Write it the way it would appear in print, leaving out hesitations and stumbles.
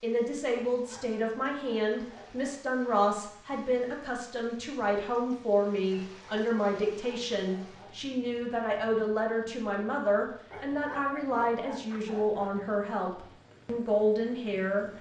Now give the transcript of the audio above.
In the disabled state of my hand, Miss Dunross had been accustomed to write home for me under my dictation. She knew that I owed a letter to my mother and that I relied as usual on her help. Golden hair,